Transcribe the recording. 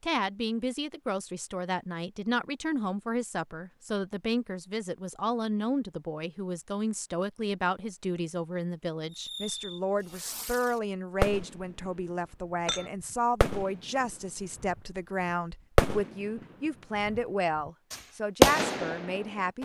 Tad, being busy at the grocery store that night, did not return home for his supper, so that the banker's visit was all unknown to the boy, who was going stoically about his duties over in the village. Mr. Lord was thoroughly enraged when Toby left the wagon and saw the boy just as he stepped to the ground. With you, you've planned it well. So Jasper made Happy